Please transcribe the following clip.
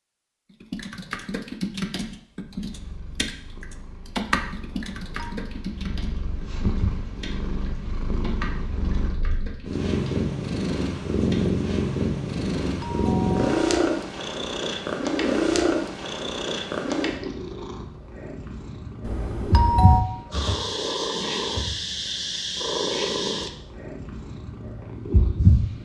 (no speech)